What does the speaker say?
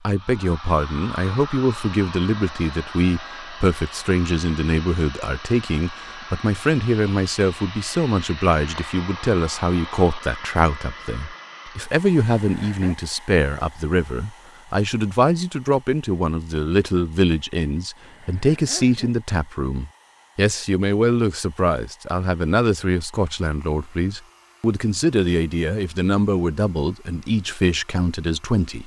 I beg your pardon. I hope you will forgive the liberty that we, perfect strangers in the neighborhood, are taking, but my friend here and myself would be so much obliged if you would tell us how you caught that trout up there. If ever you have an evening to spare up the river, I should advise you to drop into one of the little village inns and take a seat in the tap room. Yes, you may well look surprised. I'll have another 3 of Scotch, landlord, please. Would consider the idea if the number were doubled and each fish counted as 20.